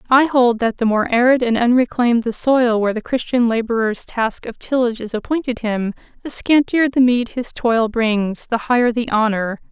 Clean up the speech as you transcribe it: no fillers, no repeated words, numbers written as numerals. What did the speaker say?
I hold that the more arid and unreclaimed the soil where the Christian laborer's task of tillage is appointed him, the scantier the meed his toil brings, the higher the honor,